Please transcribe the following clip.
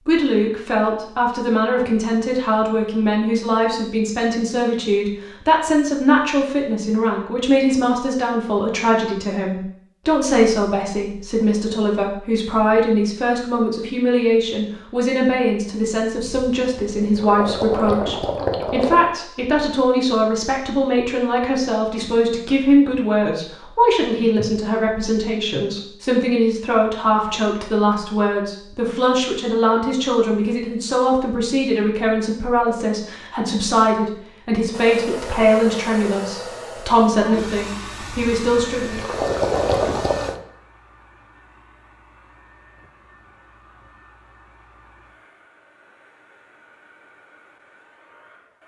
Good Luke felt, after the manner of contented, hard-working men whose lives had been spent in servitude, that sense of natural fitness in rank which made his master's downfall a tragedy to him. "Don't say so, Bessie," said Mr. Tulliver, whose pride in these first moments of humiliation was in abeyance to the sense of some justice in his wife's reproach. In fact, if that attorney saw a respectable matron like herself disposed to give him good words, why shouldn't he listen to her representations? Something in his throat half choked the last words. The flush which had alarmed his children because it had so often preceded a recurrence of paralysis had subsided, and his face looked pale and tremulous. Tom said nothing. He was still stricken.